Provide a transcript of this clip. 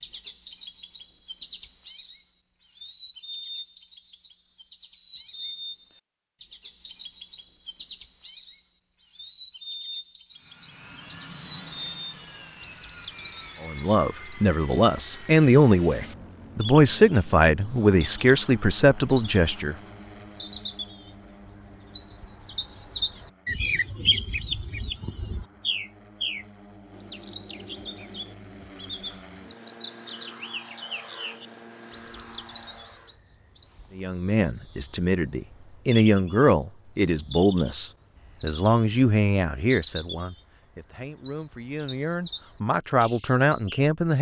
In love, nevertheless, and the only way. The boy signified with a scarcely perceptible gesture. A young man is timidity. In a young girl, it is boldness. "As long as you hang out here," said one. "If there ain't room for you in the urn, my tribe will turn out and camp in the